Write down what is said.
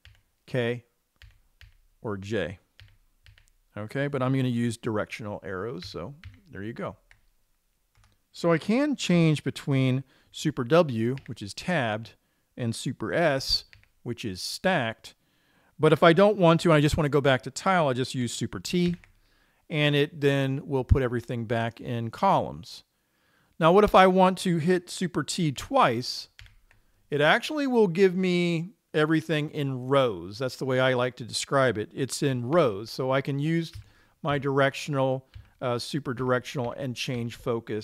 K, or J. Okay, but I'm going to use directional arrows, so there you go. So I can change between Super W, which is tabbed, and Super S, which is stacked. But if I don't want to, and I just want to go back to tile, I just use Super T, and it then will put everything back in columns. Now, what if I want to hit Super T twice? It actually will give me everything in rows. That's the way I like to describe it. It's in rows, so I can use my directional, super directional, and change focus